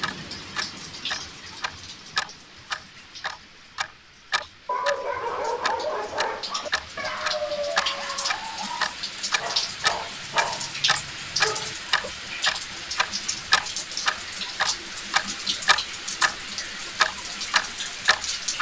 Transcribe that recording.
(no speech)